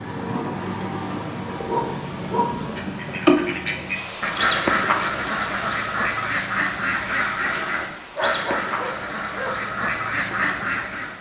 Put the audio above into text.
(no speech)